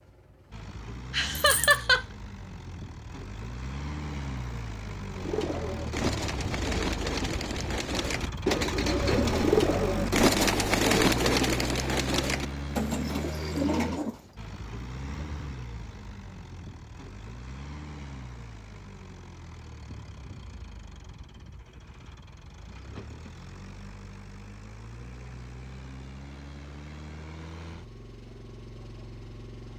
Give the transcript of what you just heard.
(no speech)